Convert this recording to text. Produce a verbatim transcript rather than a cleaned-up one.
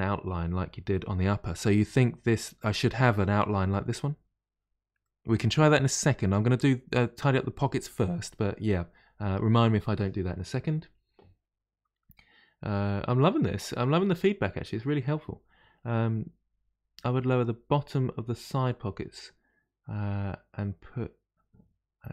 outline like you did on the upper. So you think this, I should have an outline like this one? We can try that in a second. I'm going to do uh, tidy up the pockets first, but yeah, uh, remind me if I don't do that in a second. Uh, I'm loving this. I'm loving the feedback, actually. It's really helpful. Um, I would lower the bottom of the side pockets uh, and put